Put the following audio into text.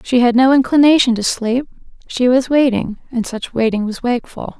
She had no inclination to sleep. She was waiting, and such waiting was wakeful.